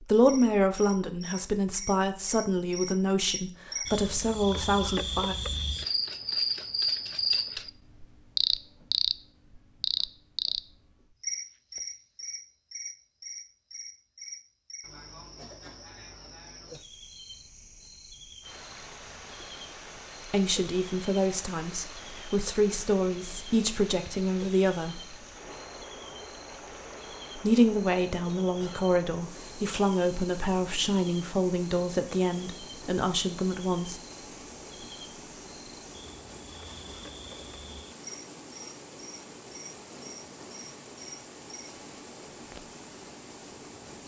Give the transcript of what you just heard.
The Lord Mayor of London has been inspired suddenly with the notion that if several thousand ancient even for those times, with 3 stories, each projecting over the other. Leading the way down the long corridor, he flung open a pair of shining folding doors at the end, and ushered them at once.